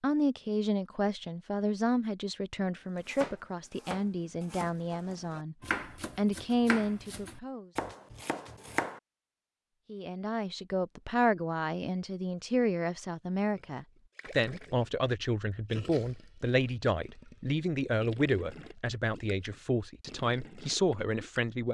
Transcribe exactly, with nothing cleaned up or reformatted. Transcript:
On the occasion in question, Father Zam had just returned from a trip across the Andes and down the Amazon, and came in to propose he and I should go up the Paraguay into the interior of South America. Then, after other children had been born, the lady died, leaving the Earl a widower at about the age of forty. At the time, he saw her in a friendly way.